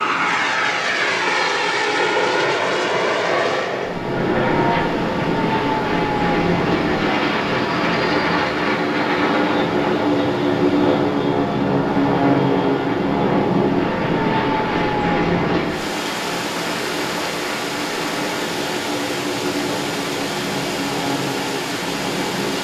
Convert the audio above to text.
(no speech)